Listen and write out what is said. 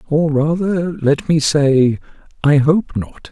Or rather, let me say, I hope not.